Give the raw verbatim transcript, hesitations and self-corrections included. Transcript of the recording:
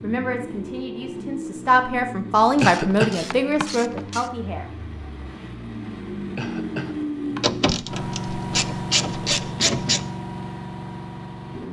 Remember, its continued use tends to stop hair from falling by promoting a vigorous growth of healthy hair.